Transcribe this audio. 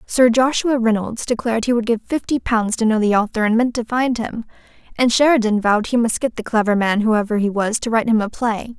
Sir Joshua Reynolds declared he would give £50 to know the author and meant to find him, and Sheridan vowed he must get the clever man, whoever he was, to write him a play.